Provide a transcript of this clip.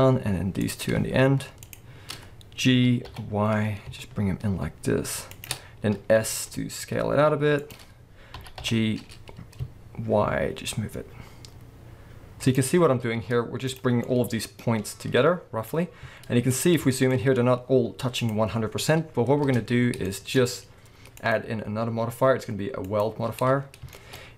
and then these two on the end. G, Y, just bring them in like this. Then S to scale it out a bit. G, Y, just move it. So you can see what I'm doing here. We're just bringing all of these points together, roughly. And you can see if we zoom in here, they're not all touching 100%, but what we're gonna do is just add in another modifier. It's gonna be a weld modifier.